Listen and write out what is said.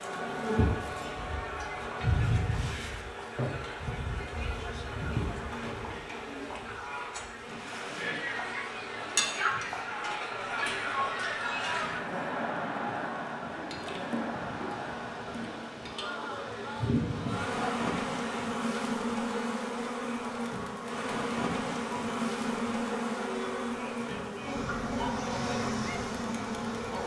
(no speech)